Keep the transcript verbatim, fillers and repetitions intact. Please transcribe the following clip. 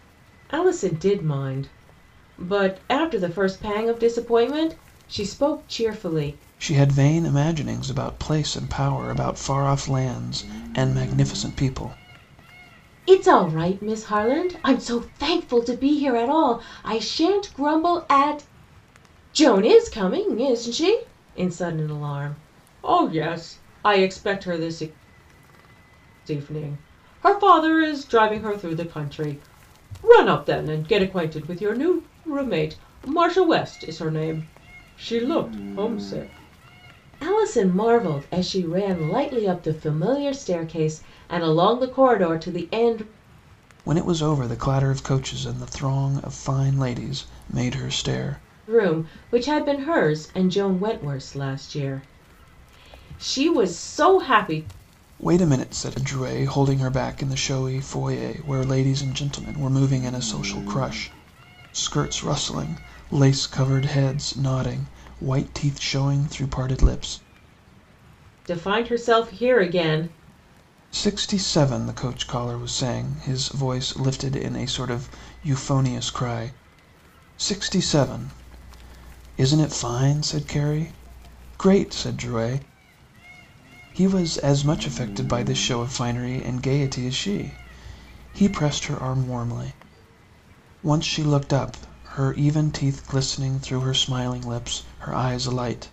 Alison did mind, but after the first pang of disappointment she spoke cheerfully. She had vain imaginings about place and power, about far-off lands and magnificent people. "It's all right, Miss Harland. I'm so thankful to be here at all. I shan't grumble at—" "Joan is coming, isn't she?" in sudden alarm. "Oh, yes. I expect her this evening. Her father is driving her through the country. Run up, then, and get acquainted with your new roommate. Marcia West is her name. She looked homesick." Alison marveled as she ran lightly up the familiar staircase and along the corridor to the end. When it was over, the clatter of coaches and the throng of fine ladies made her stare. Room, which had been hers and Joan Wentworth's last year. She was so happy. "Wait a minute," said Drouet, holding her back in the showy foyer where ladies and gentlemen were moving in a social crush. Skirts rustling, lace-covered heads nodding, white teeth showing through parted lips. To find herself here again. Sixty-seven, the coach caller was saying, his voice lifted in a sort of euphonious cry. Sixty-seven. "Isn't it fine?" said Carrie. "Great," said Drouet. He was as much affected by this show of finery and gaiety as she. He pressed her arm warmly. Once she looked up, her even teeth glistening through her smiling lips, her eyes alight.